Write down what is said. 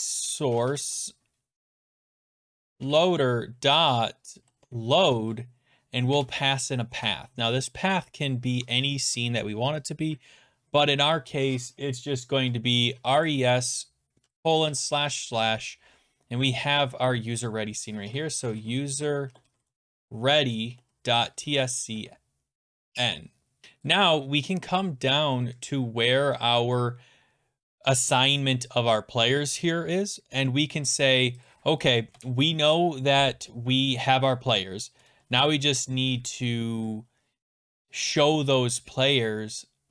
source loader dot load, and we'll pass in a path. Now this path can be any scene that we want it to be, but in our case, it's just going to be res:// and we have our user ready scene right here. So user ready.tscn. Now we can come down to where our assignment of our players here is, and we can say, okay, we know that we have our players. Now we just need to show those players